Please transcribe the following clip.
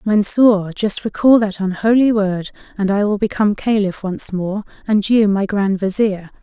Mansour, just recall that unholy word, and I will become caliph once more, and you my Grand Vizier.